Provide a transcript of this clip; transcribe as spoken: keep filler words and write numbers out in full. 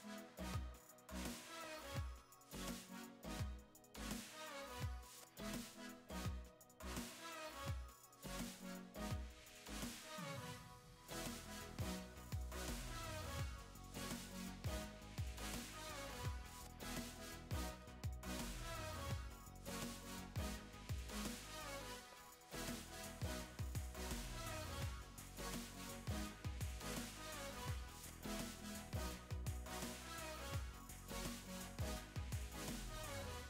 (no speech)